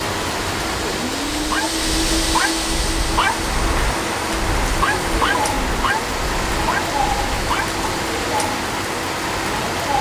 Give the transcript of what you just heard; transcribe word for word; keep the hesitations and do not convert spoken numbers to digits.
(no speech)